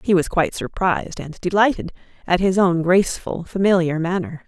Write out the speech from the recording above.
He was quite surprised and delighted at his own graceful, familiar manner.